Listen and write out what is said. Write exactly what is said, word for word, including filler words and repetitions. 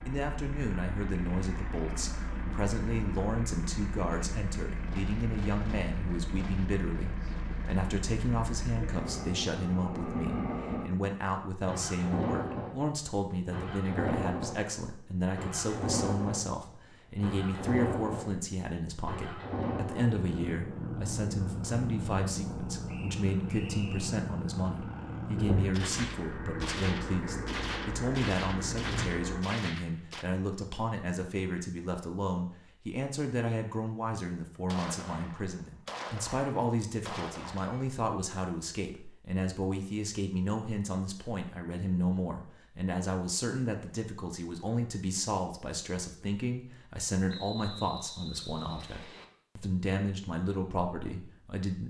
In the afternoon, I heard the noise of the bolts. Presently, Lawrence and two guards entered, leading in a young man who was weeping bitterly. And after taking off his handcuffs, they shut him up with me, and went out without saying a word. Lawrence told me that the vinegar I had was excellent, and that I could soak the stone myself, and he gave me three or four flints he had in his pocket. At the end of a year, I sent him seventy-five sequins, which made fifteen percent on his money. He gave me a receipt for it, but was very pleased. He told me that on the secretary's reminding him that I looked upon it as a favor to be left alone, he answered that I had grown wiser in the four months of my imprisonment. In spite of all these difficulties, my only thought was how to escape, and as Boethius gave me no hint on this point, I read him no more, and as I was certain that the difficulty was only to be solved by stress of thinking, I centered all my thoughts on this one object. If it damaged my little property, I did